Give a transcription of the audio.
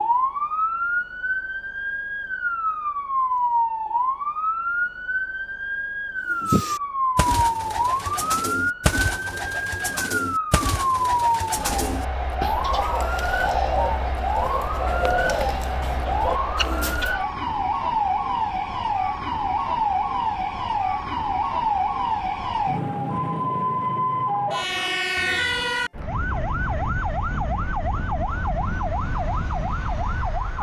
(no speech)